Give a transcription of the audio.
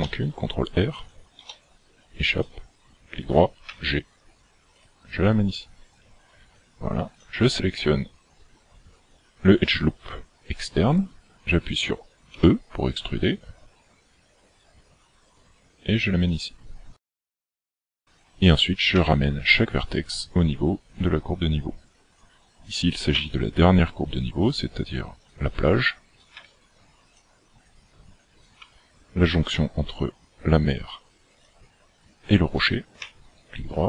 Ok, CTRL R, échappe, clic droit, G. Je l'amène ici. Voilà, je sélectionne le Edge Loop externe, j'appuie sur E pour extruder, et je l'amène ici. Et ensuite je ramène chaque vertex au niveau de la courbe de niveau. Ici il s'agit de la dernière courbe de niveau, c'est-à-dire la plage, la jonction entre la mer et le rocher, clic droit,